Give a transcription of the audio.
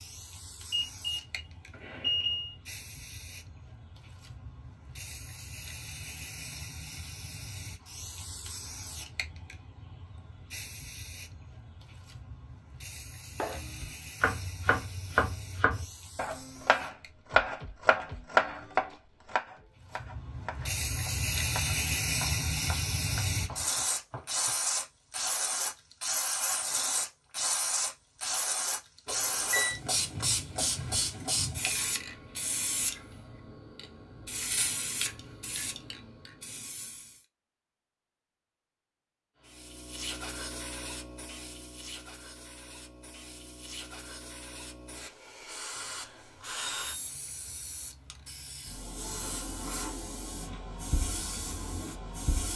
(no speech)